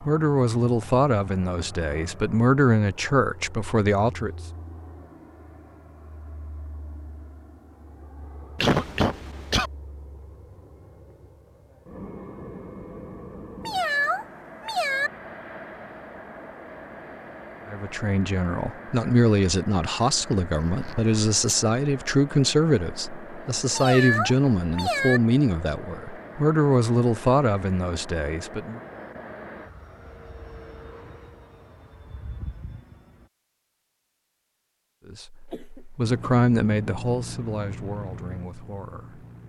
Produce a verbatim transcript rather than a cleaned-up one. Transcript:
Murder was little thought of in those days, but murder in a church before the altars. Of a trained general. Not merely is it not hostile to government, but it is a society of true conservatives, a society of gentlemen in the full meaning of that word. Murder was little thought of in those days, but was a crime that made the whole civilized world ring with horror.